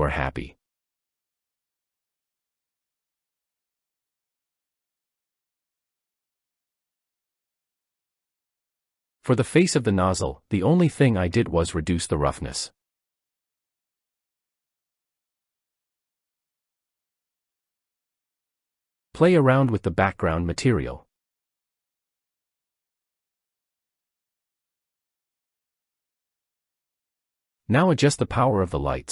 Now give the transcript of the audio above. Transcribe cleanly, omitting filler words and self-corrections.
or happy. For the face of the nozzle, the only thing I did was reduce the roughness. Play around with the background material. Now adjust the power of the lights.